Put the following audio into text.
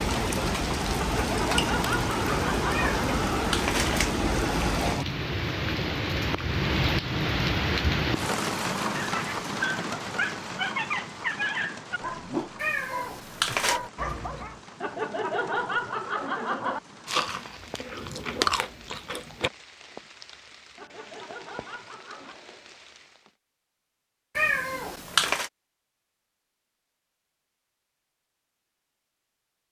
(no speech)